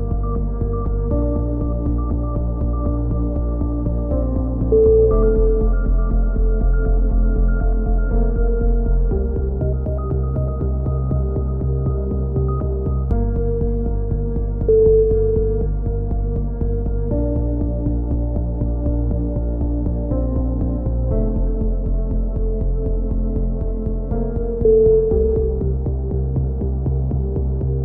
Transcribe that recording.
(no speech)